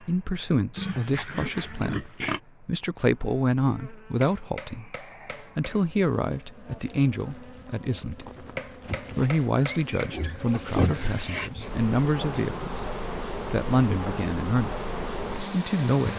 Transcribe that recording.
In pursuance of this cautious plan, Mr. Claypole went on, without halting, until he arrived at the Angel at Islington, where he wisely judged, from the crowd of passengers and numbers of vehicles, that London began in earnest, and to no advantage.